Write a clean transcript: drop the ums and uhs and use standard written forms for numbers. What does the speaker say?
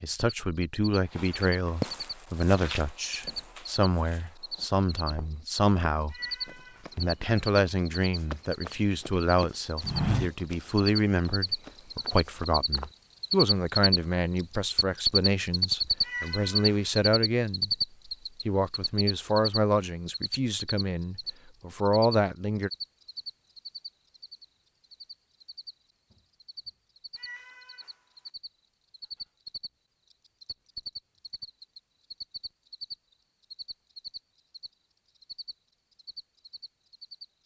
His touch would be too like a betrayal of another touch, somewhere, sometime, somehow, in that tantalizing dream that refused to allow itself either to be fully remembered or quite forgotten. He wasn't the kind of man you pressed for explanations, and presently we set out again. He walked with me as far as my lodgings, refused to come in, but for all that lingered.